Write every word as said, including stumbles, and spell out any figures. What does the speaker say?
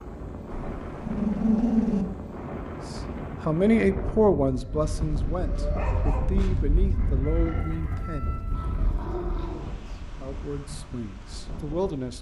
How many a poor one's blessings went with thee beneath the low green tent. Outward swings. The wilderness